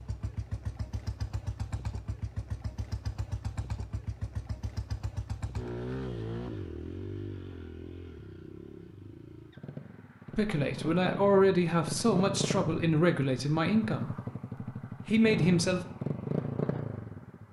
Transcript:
Speculate when I already have so much trouble in regulating my income. He made himself